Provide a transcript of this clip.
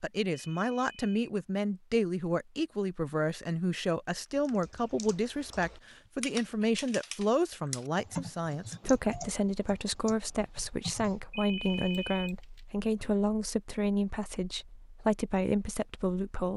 but it is my lot to meet with men daily who are equally perverse and who show a still more culpable disrespect for the information that flows from the lights of science. Coquette descended about a score of steps which sank winding underground and came to a long subterranean passage lighted by an imperceptible loophole.